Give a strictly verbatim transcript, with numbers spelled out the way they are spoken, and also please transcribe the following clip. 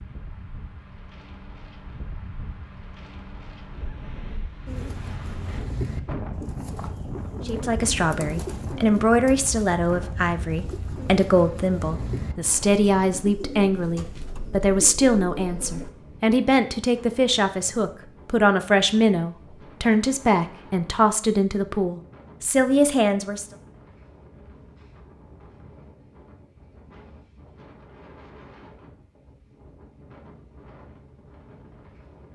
Shaped like a strawberry, an embroidery stiletto of ivory, and a gold thimble. The steady eyes leaped angrily, but there was still no answer, and he bent to take the fish off his hook, put on a fresh minnow, turned his back, and tossed it into the pool. Sylvia's hands were still...